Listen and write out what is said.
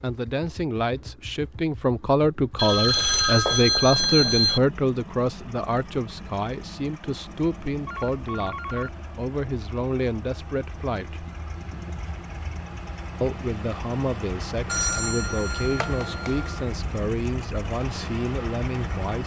and the dancing lights, shifting from color to color as they clustered and hurtled across the arch of sky, seemed to stoop in toward laughter over his lonely and desperate plight. With the hum of insects, and with the occasional squeaks and scurryings of unseen lemming voice,